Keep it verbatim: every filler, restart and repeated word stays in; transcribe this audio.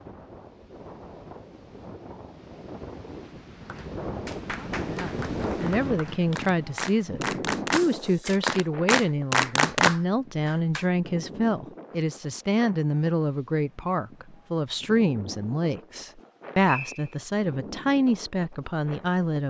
Whenever the king tried to seize it, he was too thirsty to wait any longer, and knelt down and drank his fill. It is to stand in the middle of a great park, full of streams and lakes, fast at the sight of a tiny speck upon the eyelid